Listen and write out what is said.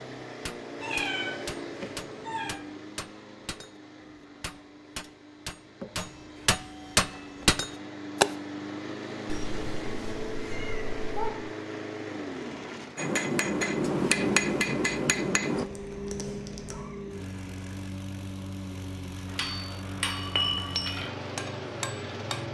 (no speech)